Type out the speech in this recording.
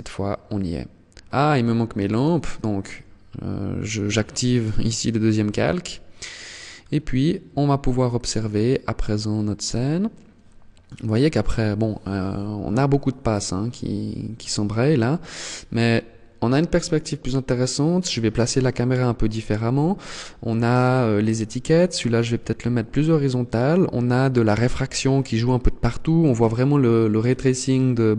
Cette fois, on y est. Ah, il me manque mes lampes, donc j'active ici le deuxième calque. Et puis, on va pouvoir observer à présent notre scène. Vous voyez qu'après, bon, on a beaucoup de passes qui s'embrayent là, mais on a une perspective plus intéressante. Je vais placer la caméra un peu différemment. On a les étiquettes. Celui-là, je vais peut-être le mettre plus horizontal. On a de la réfraction qui joue un peu de partout. On voit vraiment le ray tracing de